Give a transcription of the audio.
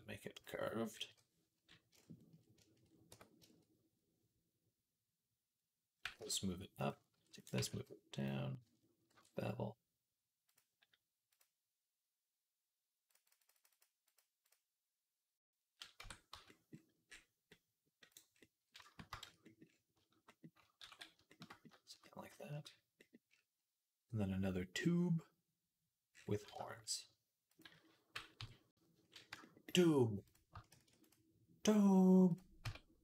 make it curved. Let's move it up. Take this, move it down. Bevel. Something like that. And then another tube with horns. Tube. Tube.